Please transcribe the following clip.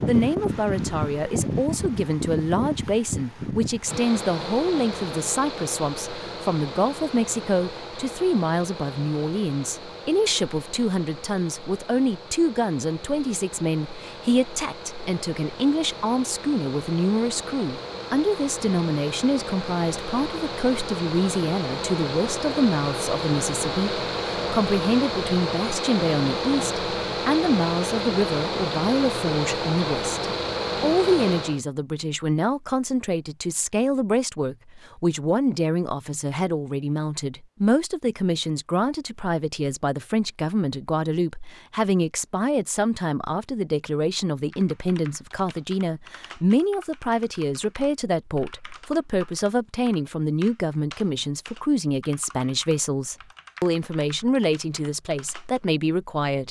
The name of Barataria is also given to a large basin which extends the whole length of the cypress swamps from the Gulf of Mexico to 3 miles above New Orleans. In his ship of 200 tons with only 2 guns and 26 men, he attacked and took an English armed schooner with a numerous crew. Under this denomination is comprised part of the coast of Louisiana to the west of the mouths of the Mississippi, comprehended between Bastion Bay on the east and the mouths of the river or Bayou Laforge on the west. All the energies of the British were now concentrated to scale the breastwork, which one daring officer had already mounted. Most of the commissions granted to privateers by the French government at Guadeloupe, having expired sometime after the declaration of the independence of Carthagena, many of the privateers repaired to that port for the purpose of obtaining from the new government commissions for cruising against Spanish vessels. Information relating to this place that may be required.